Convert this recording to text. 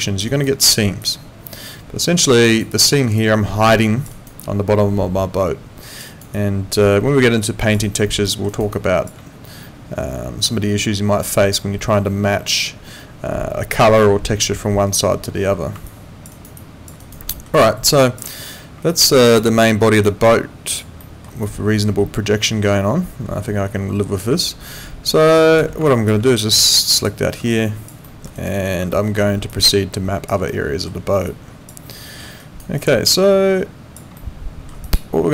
you're going to get seams. But essentially, the seam here I'm hiding on the bottom of my boat. And when we get into painting textures, we'll talk about some of the issues you might face when you're trying to match a color or texture from one side to the other. Alright, so that's the main body of the boat with reasonable projection going on. I think I can live with this. So what I'm going to do is just select out here, and I'm going to proceed to map other areas of the boat. Okay, so